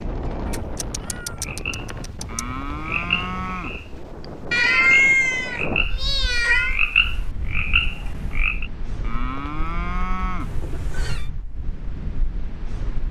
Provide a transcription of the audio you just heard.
(no speech)